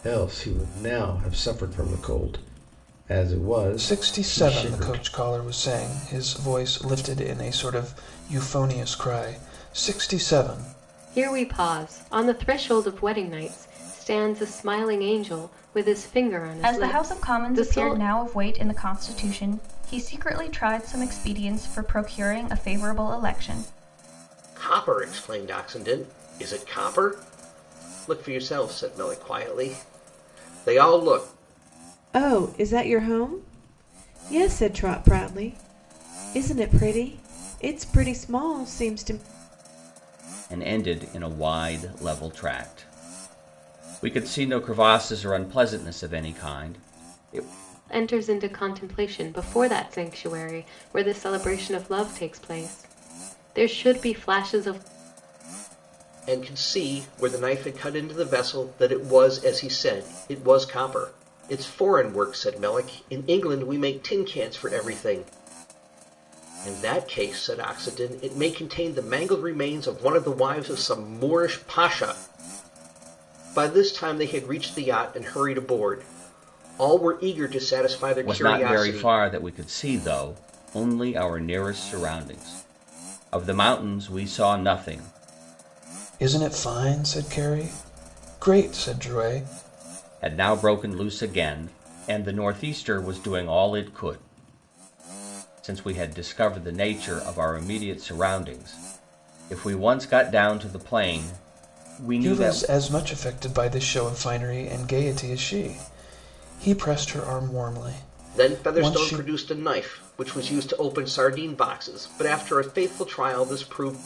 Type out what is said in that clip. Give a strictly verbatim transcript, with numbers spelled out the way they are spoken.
else he would now have suffered from the cold. As it was, sixty-seven, the coach caller was saying, his voice lifted in a sort of euphonious cry. Sixty-seven. Here we pause. On the threshold of wedding nights stands a smiling angel with his finger on his As lips. The House of Commons the appeared now of weight in the Constitution, he secretly tried some expedients for procuring a favorable election. Copper, exclaimed Oxenden. Is it copper? Look for yourself, said Millie quietly. They all looked. Oh, is that your home? Yes, said Trot proudly. Isn't it pretty? It's pretty small, seems to... and ended in a wide, level tract. We could see no crevasses or unpleasantness of any kind. It enters into contemplation before that sanctuary where the celebration of love takes place. There should be flashes of... and could see where the knife had cut into the vessel that it was, as he said, it was copper. It's foreign work, said Mellick. In England we make tin cans for everything. In that case, said Oxenden, it may contain the mangled remains of one of the wives of some Moorish pasha. By this time they had reached the yacht and hurried aboard. All were eager to satisfy their curiosity. It was not very far that we could see, though, only our nearest surroundings. Of the mountains we saw nothing. Isn't it fine, said Carrie. Great, said Drouet. Had now broken loose again, and the northeaster was doing all it could. Since we had discovered the nature of our immediate surroundings, if we once got down to the plain, we knew that... He was as much affected by this show of finery and gaiety as she. He pressed her arm warmly. Then Featherstone she... produced a knife, which was used to open sardine boxes, but after a faithful trial this proved